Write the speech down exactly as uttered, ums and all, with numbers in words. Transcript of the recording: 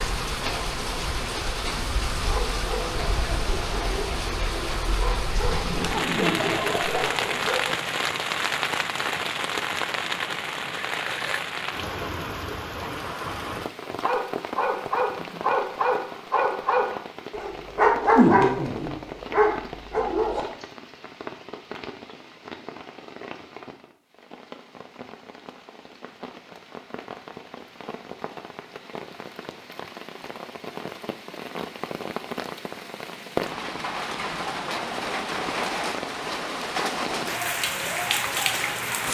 (no speech)